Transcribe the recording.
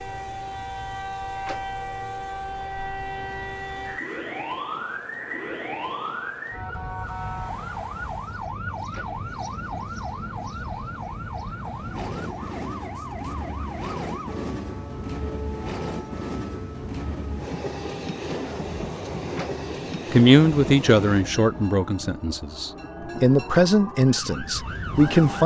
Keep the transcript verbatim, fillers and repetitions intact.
Communed with each other in short and broken sentences. In the present instance, we can find